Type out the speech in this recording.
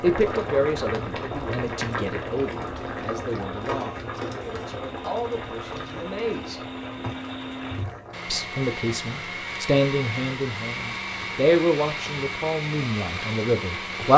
They picked up various other people who wanted to get it over as they went along, until they observed all the persons in a maze. From the casement, standing hand in hand, they were watching the calm moonlight on the river, while